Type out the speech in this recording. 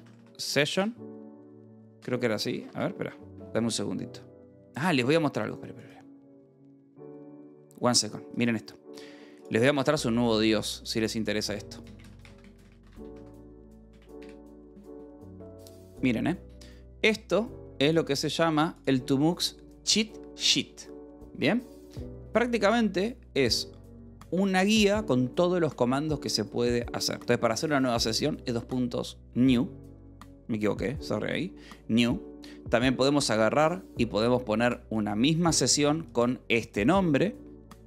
Session. Creo que era así. A ver, espera. Dame un segundito. Les voy a mostrar algo. Espera. One second. Miren esto. Les voy a mostrar su nuevo dios, si les interesa esto. Miren, Esto es lo que se llama el Tumux Cheat Sheet. ¿Bien? Prácticamente es una guía con todos los comandos que se puede hacer. Entonces, para hacer una nueva sesión es 2 puntos new. Me equivoqué, sorry ahí. New. También podemos agarrar y podemos poner una misma sesión con este nombre.